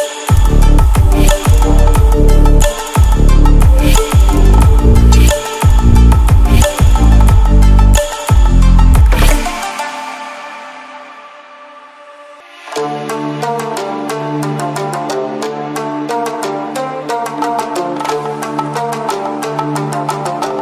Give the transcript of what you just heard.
(no speech)